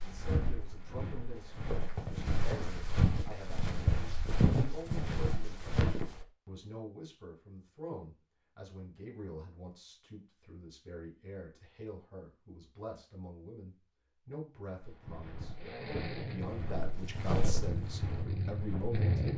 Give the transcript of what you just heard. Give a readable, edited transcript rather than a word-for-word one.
So there was a drug in this. I have actually. The only pertinent was no whisper from the throne, as when Gabriel had once stooped through this very air to hail her who was blessed among women. No breath of promise, beyond that which God sends every moment